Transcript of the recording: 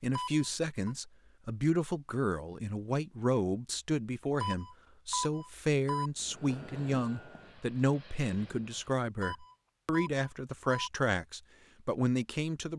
In a few seconds, a beautiful girl in a white robe stood before him, so fair and sweet and young that no pen could describe her. He hurried after the fresh tracks, but when they came to the